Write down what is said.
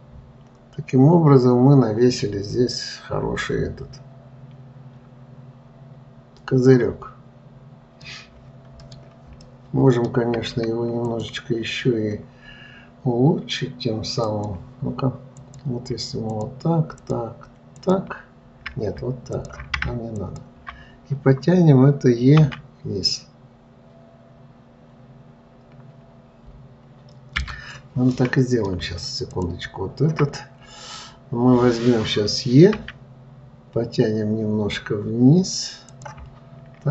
Таким образом мы навесили здесь хороший этот козырек. Можем, конечно, его немножечко еще и улучшить тем самым. Ну-ка, вот если мы вот так, так, так. Нет, вот так. Нам не надо. И потянем это Е вниз. Мы так и сделаем сейчас, секундочку. Вот этот мы возьмем сейчас Е, потянем немножко вниз.